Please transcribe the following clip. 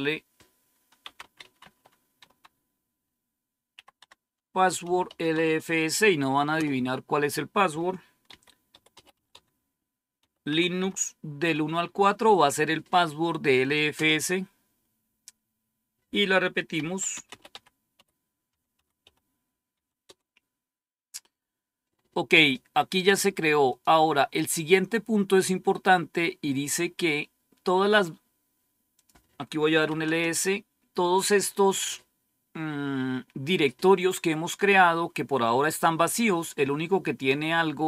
password LFS y no van a adivinar cuál es el password. Linux del 1 al 4 va a ser el password de LFS y la repetimos. Ok, aquí ya se creó. Ahora el siguiente punto es importante y dice que todas las, aquí voy a dar un ls, todos estos directorios que hemos creado, que por ahora están vacíos, el único que tiene algo